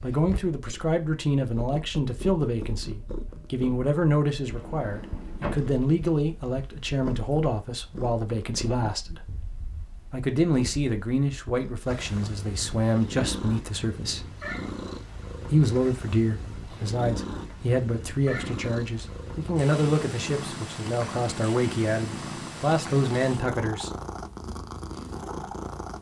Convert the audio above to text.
by going through the prescribed routine of an election to fill the vacancy, giving whatever notice is required, it could then legally elect a chairman to hold office while the vacancy lasted. I could dimly see the greenish-white reflections as they swam just beneath the surface. He was loaded for deer. Besides, he had but 3 extra charges. Taking another look at the ships which had now crossed our wake, he added, "Blast those Nantucketers."